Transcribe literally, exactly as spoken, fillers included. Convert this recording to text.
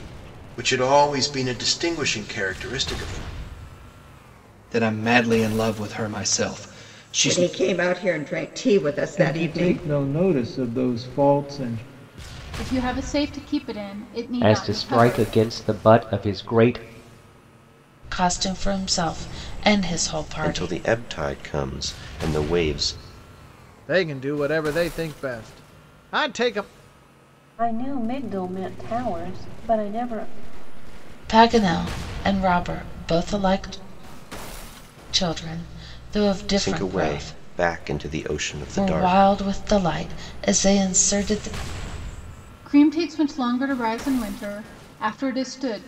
which had always been a distinguishing characteristic of them. That I'm madly in love with her myself. She's... When he came out here and drank tea with us that evening. Take no notice of those faults and... If you have a safe to keep it in, it need as to strike covered. Against the butt of his great costume for himself and his whole party. Until the ebb tide comes and the waves. They can do whatever they think best. I'd take them. I knew Migdal meant towers, but I never... Paganel and Robert both alike children, though of different Sink away, growth, back into the ocean of the were dark. Wild with delight as they inserted the... Cream takes much longer to rise in winter, after it has stood